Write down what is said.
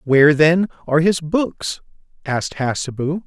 "Where, then, are his books?" asked Hassebu.